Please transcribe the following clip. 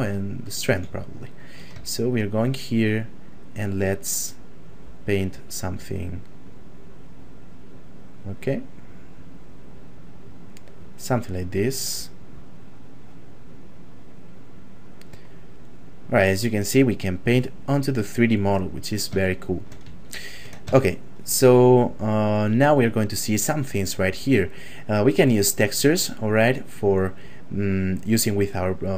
and the strand probably. So we're going here and let's paint something. Okay, something like this. Alright, as you can see, we can paint onto the 3D model, which is very cool. Okay, so now we're going to see some things right here. We can use textures, alright, for using with our